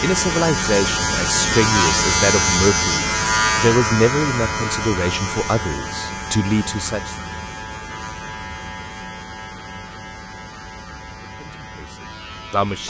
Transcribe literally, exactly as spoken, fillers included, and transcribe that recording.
In a civilization as strenuous as that of Mercury, there was never enough consideration for others to lead to such printing presses. Our machine